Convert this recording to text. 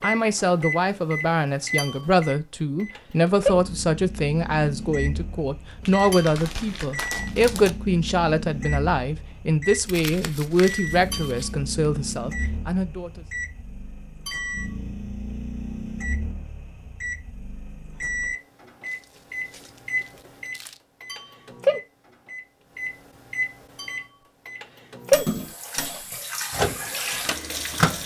I myself, the wife of a baronet's younger brother, too, never thought of such a thing as going to court, nor would other people. If good Queen Charlotte had been alive, in this way the worthy rectoress consoled herself and her daughters.